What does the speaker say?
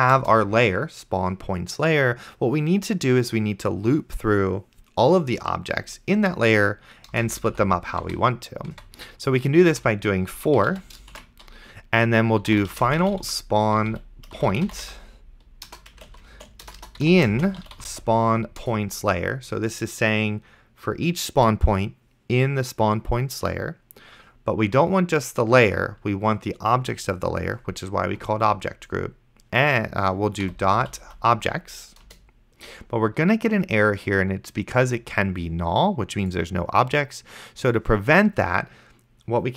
have our layer, spawn points layer, what we need to do is we need to loop through all of the objects in that layer and split them up how we want to. So we can do this by doing for, and then we'll do final spawn point in spawn points layer. So this is saying for each spawn point in the spawn points layer, but we don't want just the layer, we want the objects of the layer, which is why we call it object group. And we'll do dot objects, but we're gonna get an error here, and it's because it can be null, which means there's no objects. So to prevent that, what we